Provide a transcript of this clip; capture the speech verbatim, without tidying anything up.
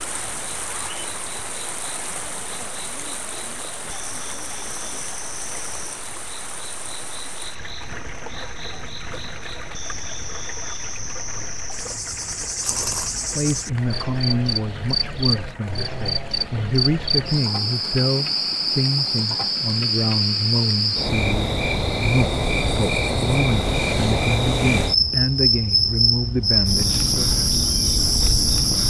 Place in the colony was much worse than before. When he reached the king, he fell fainting on the ground, moaning, saying, "No, go on," and the king again and again removed the bandage first.